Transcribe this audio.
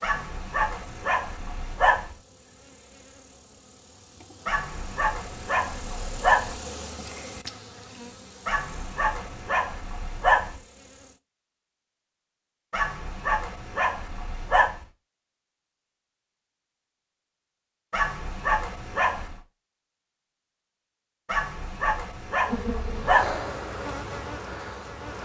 (no speech)